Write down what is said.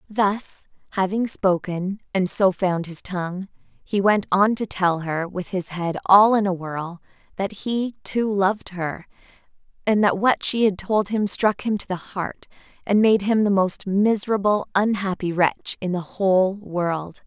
Thus, having spoken, and so found his tongue, he went on to tell her, with his head all in a whirl, that he, too, loved her, and that what she had told him struck him to the heart, and made him the most miserable, unhappy wretch in the whole world.